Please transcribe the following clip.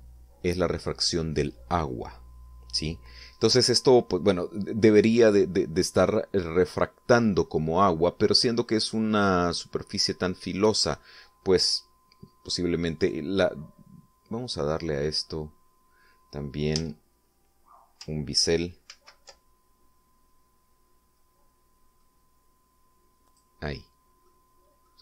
es la refracción del agua, ¿sí? Entonces esto, pues, bueno, debería de estar refractando como agua, pero siendo que es una superficie tan filosa, pues posiblemente vamos a darle a esto también un bisel. Ahí.